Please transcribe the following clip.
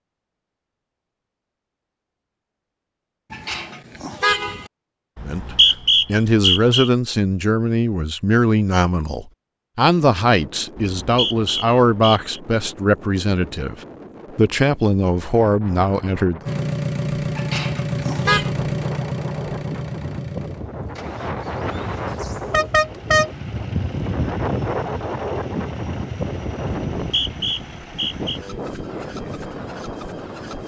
And his residence in Germany was merely nominal. On the Heights is doubtless Auerbach's best representative. The chaplain of Horb now entered.